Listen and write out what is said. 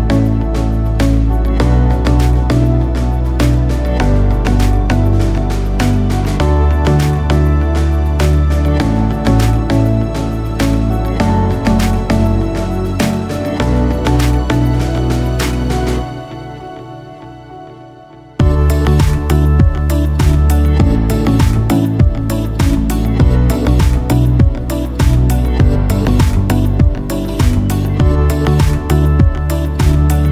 (no speech)